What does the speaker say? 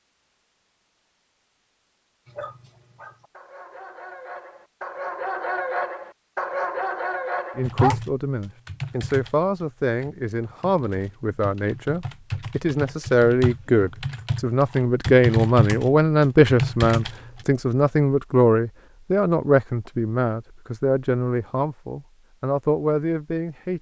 Increased or diminished. Insofar as a thing is in harmony with our nature, it is necessarily good. Thinks of nothing but gain or money, or when an ambitious man thinks of nothing but glory, they are not reckoned to be mad, because they are generally harmful, and are thought worthy of being hated.